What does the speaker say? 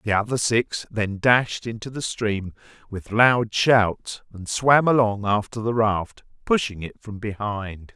The other 6 then dashed into the stream with loud shouts and swam along after the raft, pushing it from behind.